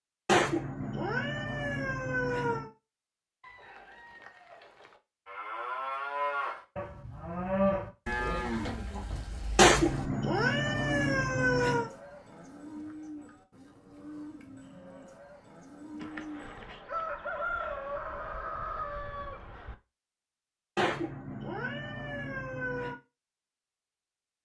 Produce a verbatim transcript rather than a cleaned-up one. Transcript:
(no speech)